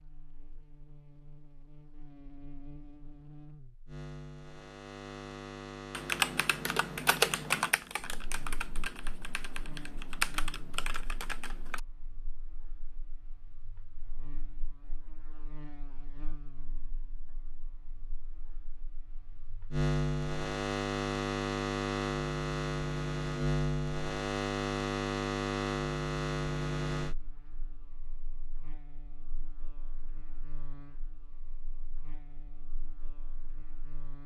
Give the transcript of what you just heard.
(no speech)